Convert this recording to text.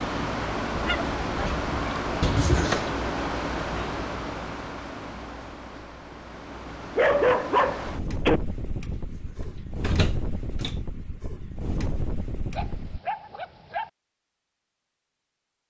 (no speech)